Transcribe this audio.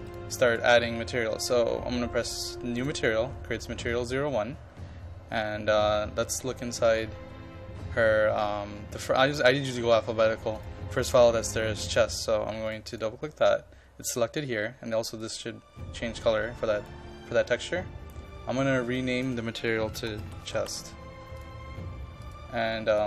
start adding material. So I'm going to press new material, creates material 01, and let's look inside her. I usually go alphabetical. First file that's there is chest, so I'm going to double click that. It's selected here, and also this should change color for that texture. I'm going to rename the material to chest, and